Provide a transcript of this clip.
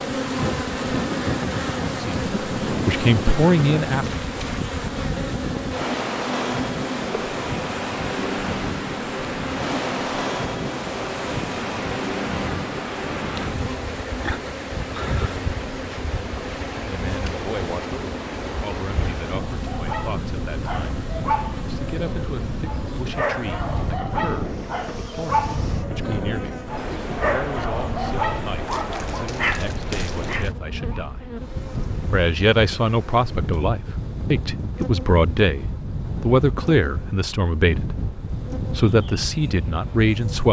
which came pouring in after. As yet I saw no prospect of life. It was broad day, the weather clear, and the storm abated, so that the sea did not rage and swell.